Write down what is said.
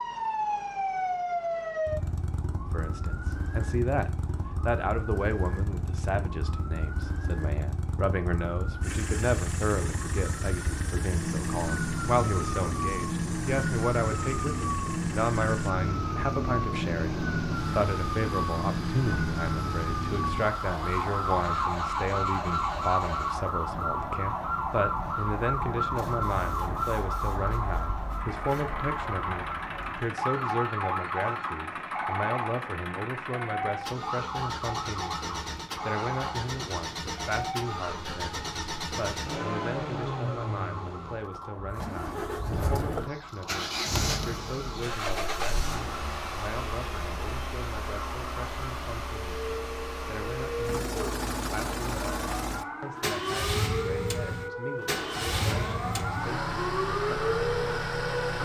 For instance. And see that. That out-of-the-way woman with the savagest of names, said my aunt, rubbing her nose, for she could never thoroughly forget Pegasus for being so calm. While he was so engaged, he asked me what I would take with me, and on my replying, "Have a pint of sherry," thought it a favorable opportunity, I'm afraid, to extract that measure of wine from the stale leaving bottoms of several small decant. But, in the then condition of my mind when the play was still running high, his former protection of me appeared so deserving of my gratitude, and my old love for him overflowed my breast so freshly and spontaneously, that I went up to him at once, with fast-beating heart and said, but, in the then condition of my mind when the play was still running high, his former protection of me appeared so deserving of my gratitude, and my old love for him overflowed my breast so freshly and spontaneously, that I went up to him at once, with fast-beating heart. Since that time, his gray hair was mingled with his face,